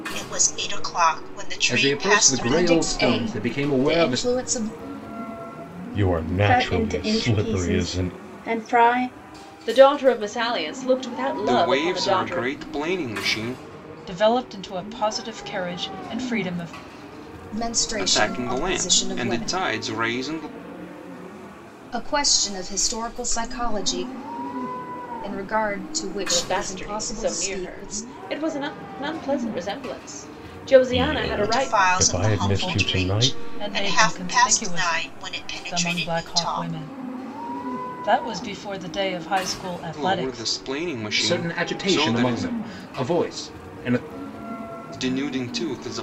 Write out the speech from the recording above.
It was 8 o'clock when the train passed through the Grey Stones. They became aware of the influence of... You are naturally as slippery as an... And Fry? The daughter of Messalius looked without love. The waves are a great planing machine. Developed into a positive carriage and freedom of... Menstruation, attacking the land, and women. The tides raising... A question of historical psychology, in regard to which it is impossible to speak. It was an unpleasant resemblance. Josiana had a right if I had missed you tonight, and half past 9 when it penetrated Black Hawk women. That was before the day of high school athletics. The splaining machine. Certain agitation among them, a voice, and a denuding tooth is a